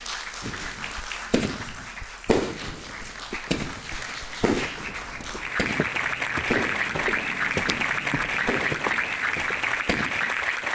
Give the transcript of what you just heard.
(no speech)